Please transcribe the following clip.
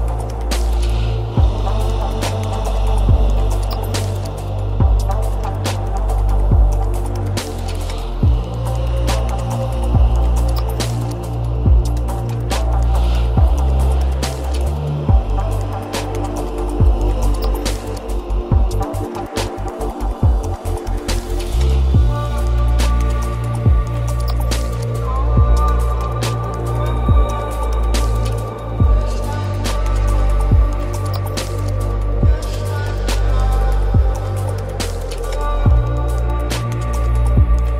(no speech)